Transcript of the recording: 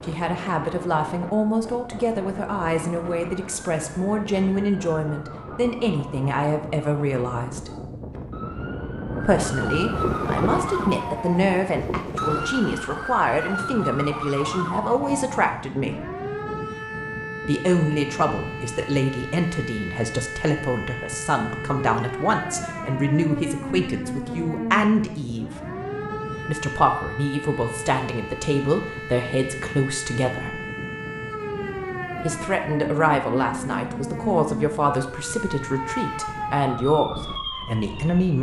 She had a habit of laughing almost altogether with her eyes in a way that expressed more genuine enjoyment than anything I have ever realized. Personally, I must admit that the nerve and actual genius required in finger manipulation have always attracted me. The only trouble is that Lady Enterdean has just telephoned to her son to come down at once and renew his acquaintance with you and Eve. Mr. Parker and Eve were both standing at the table, their heads close together. His threatened arrival last night was the cause of your father's precipitate retreat, and yours, and the enemy